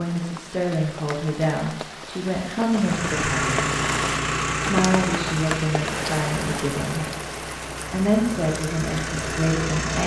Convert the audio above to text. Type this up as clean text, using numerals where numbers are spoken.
When Mrs. Sterling called her down, she went humming into the parlour, smiled as she had been silently given, and then said with an emphasis greater than